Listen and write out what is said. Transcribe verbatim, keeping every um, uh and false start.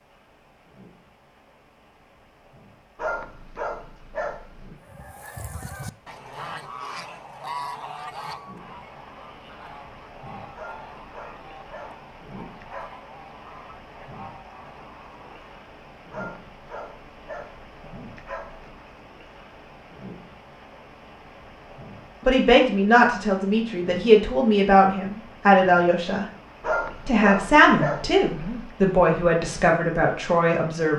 But he begged me not to tell Dmitri that he had told me about him, added Alyosha. To have salmon, too, the boy who had discovered about Troy observed